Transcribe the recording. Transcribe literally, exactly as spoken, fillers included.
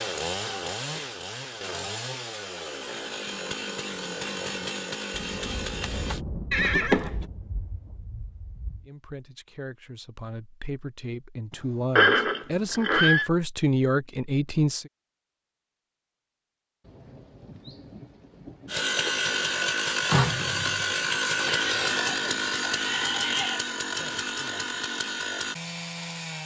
Imprinted characters upon a paper tape in two lines. Edison came first to New York in eighteen sixty.